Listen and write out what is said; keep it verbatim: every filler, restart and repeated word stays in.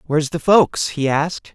"Where's the folks?" he asked.